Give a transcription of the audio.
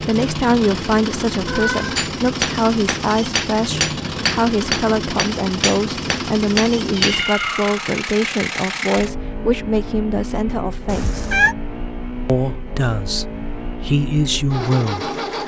The next time you find such a person, note how his eyes flash, how his color comes and goes, and the many indescribable gradations of voice which make him the center of things. Or does he is your world?